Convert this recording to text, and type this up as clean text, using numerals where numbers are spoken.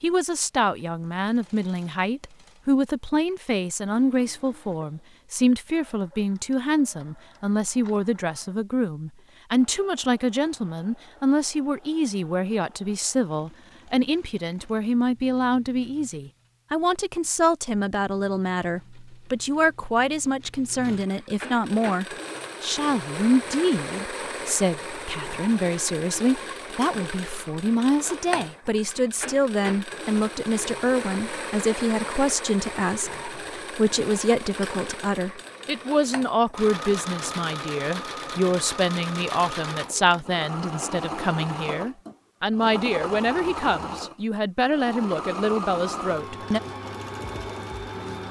He was a stout young man of middling height, who with a plain face and ungraceful form seemed fearful of being too handsome unless he wore the dress of a groom, and too much like a gentleman unless he were easy where he ought to be civil, and impudent where he might be allowed to be easy. I want to consult him about a little matter, but you are quite as much concerned in it, if not more. Shall you indeed? Said Catherine very seriously. That will be 40 miles a day. But he stood still then and looked at Mr. Irwin as if he had a question to ask, which it was yet difficult to utter. It was an awkward business, my dear, your spending the autumn at Southend instead of coming here. And my dear, whenever he comes, you had better let him look at little Bella's throat. No.